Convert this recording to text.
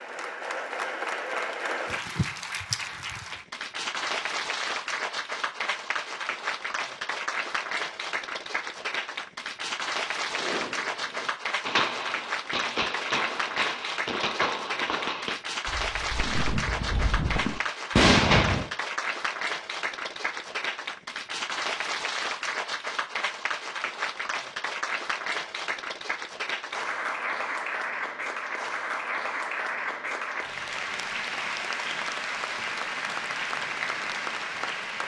(no speech)